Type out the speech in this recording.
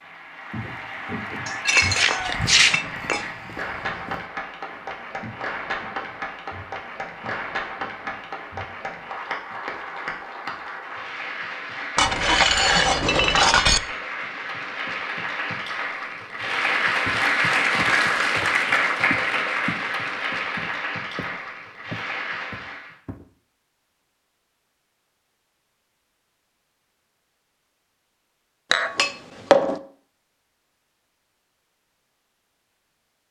(no speech)